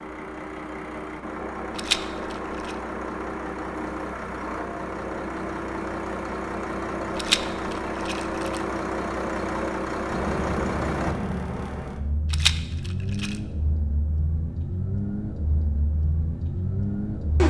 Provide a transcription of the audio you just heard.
(no speech)